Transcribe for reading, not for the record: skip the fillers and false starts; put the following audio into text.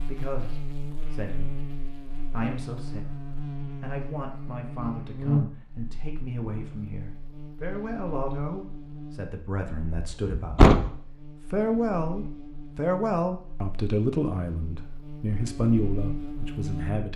Because, said he, I am so sick, and I want my father to come and take me away from here. Farewell, Otto, said the brethren that stood about. Farewell, farewell. Stopped at a little island near Hispaniola, which was inhabited